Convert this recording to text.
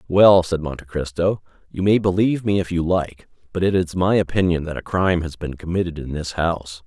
"Well," said Monte Cristo, "you may believe me if you like, but it is my opinion that a crime has been committed in this house."